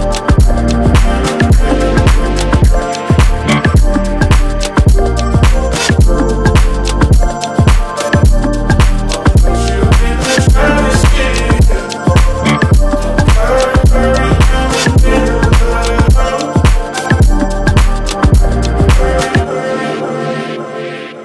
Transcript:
(no speech)